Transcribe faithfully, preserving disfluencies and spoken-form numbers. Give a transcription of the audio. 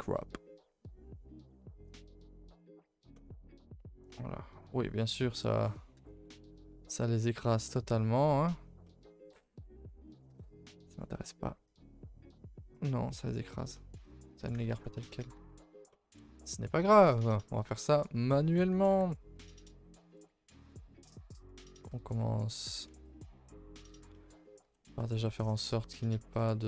crop. Voilà. Oui, bien sûr, ça, ça les écrase totalement. Hein. Ça m'intéresse pas. Non, ça les écrase. Ça ne les garde pas tel quel. Ce n'est pas grave. On va faire ça manuellement. On commence par déjà faire en sorte qu'il n'y ait pas de